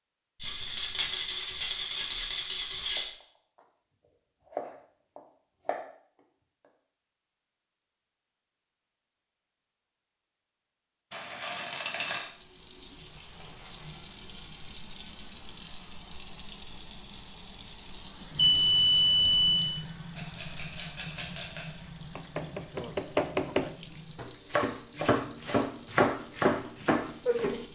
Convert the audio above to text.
(no speech)